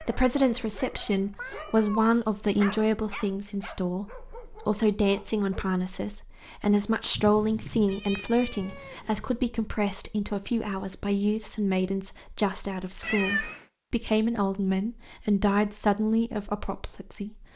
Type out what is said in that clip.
The president's reception was one of the enjoyable things in store, also dancing on Parnassus, and as much strolling, singing and flirting as could be compressed into a few hours by youths and maidens just out of school. Became an alderman and died suddenly of apoplexy